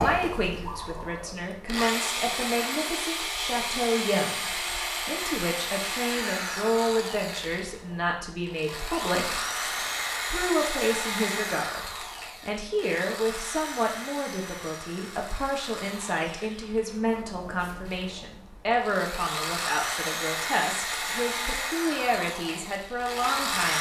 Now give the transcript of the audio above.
My acquaintance with Ritzner commenced at the magnificent Chateau Yonne, into which a train of droll adventures, not to be made public, threw a place in his regard, and here, with somewhat more difficulty, a partial insight into his mental conformation. Ever upon the lookout for the grotesque, his peculiarities had for a long time